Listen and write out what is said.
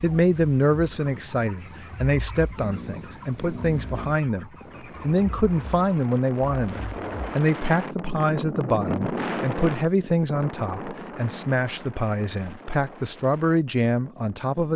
It made them nervous and excited, and they stepped on things and put things behind them, and then couldn't find them when they wanted them. And they packed the pies at the bottom and put heavy things on top and smashed the pies in. Packed the strawberry jam on top of a